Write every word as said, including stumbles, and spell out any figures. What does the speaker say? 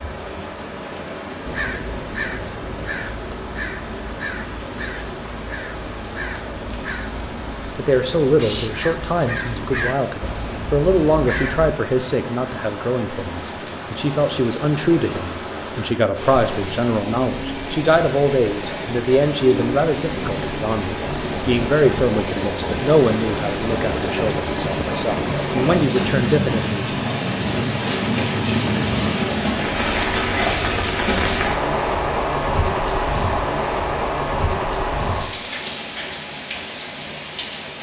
But they are so little, they're short time seems a good while to them. For a little longer she tried for his sake not to have growing pains, and she felt she was untrue to him, and she got a prize for general knowledge. She died of old age, and at the end she had been rather difficult to get on with, being very firmly convinced that no one knew how to look after children except herself. And Wendy returned diffidently.